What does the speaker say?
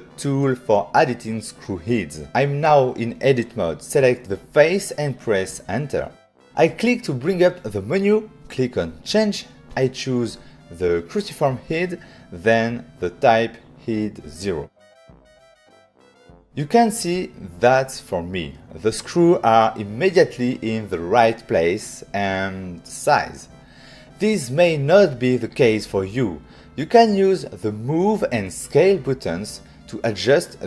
tool for editing screw heads. I'm now in edit mode, select the face and press enter. I click to bring up the menu, click on change, I choose the cruciform head, then the type head 0. You can see that for me, the screws are immediately in the right place and size. This may not be the case for you. You can use the move and scale buttons to adjust